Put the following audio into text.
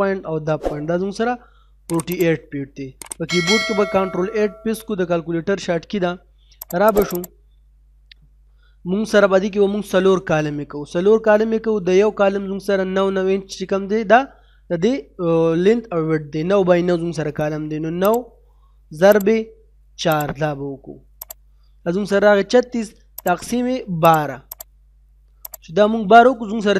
پوینټ او دا پوینټ دا زموږ سره 48 پیټ دی په کیبورډ کې به کنټرول 8 پریس کو د کیلکولیټر شارټ کی دا را بشو مونږ سره باندې کې مونږ سلور کالم کو د یو کالم زموږ سره 9 انچ چې کم دی دا د دې لینث او ویډ دی 9 بای 9 زموږ سره کالم دی نو 9 ضرب 4 دا به وکړو زموږ سره راغی 36 تقسیم 12 چې دا مونږ 12 کو زموږ سره